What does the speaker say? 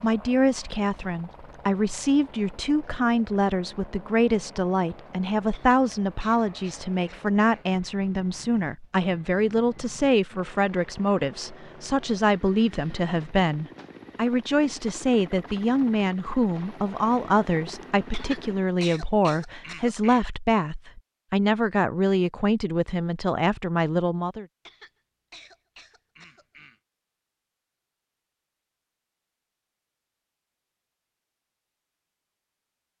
My dearest Catherine, I received your 2 kind letters with the greatest delight, and have 1,000 apologies to make for not answering them sooner. I have very little to say for Frederick's motives, such as I believe them to have been. I rejoice to say that the young man whom, of all others, I particularly abhor, has left Bath. I never got really acquainted with him until after my little mother.